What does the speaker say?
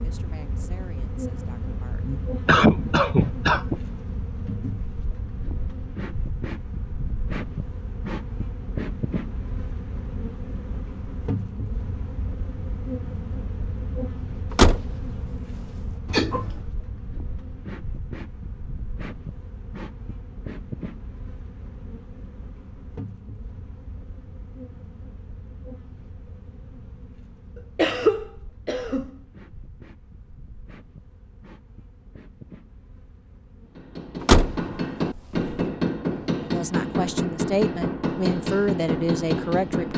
Mr. Mangasarian, says Dr. Martin. Does not question the statement. We infer that it is a correct report